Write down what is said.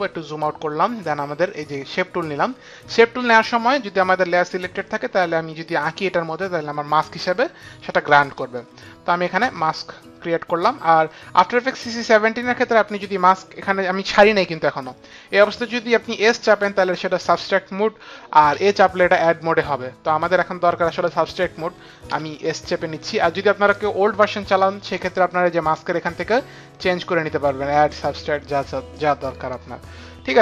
একটু zoom out করলাম, দেন আমাদের এই যে শেপ টুল নিলাম। শেপ টুল নেওয়ার সময় যদি আমাদের লেয়ার সিলেক্টেড থাকে তাহলে আমি যদি আঁকি এটার মধ্যে তাহলে আমার মাস্ক হিসেবে সেটা গ্রান্ট করবে। তো আমি এখানে মাস্ক ক্রিয়েট করলাম। আর আফটার এফেক্টস CC17 এর ক্ষেত্রে আপনি যদি মাস্ক এখানে আমি ছাড়ি নাই কিন্তু এখনো, এই অবস্থায় যদি আপনি এস চাপেন তাহলে সেটা সাবস্ট্রাক্ট মোড, আর এ চাপলে এটা অ্যাড মোডে হবে। তো আমাদের এখন দরকার আসলে সাবস্ট্রাক্ট মোড, আমি এস চেপে নিচ্ছি। আর যদি আপনারা কেউ ওল্ড ভার্সন চালান সেক্ষেত্রে আপনারা যে মাস্কের এখান থেকে চেঞ্জ করে নিতে পারবেন, অ্যাড সাবস্ট্রাক্ট যা দরকার আপনার।